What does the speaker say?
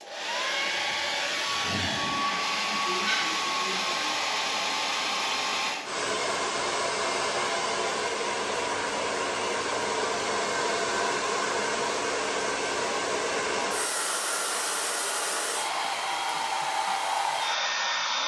(no speech)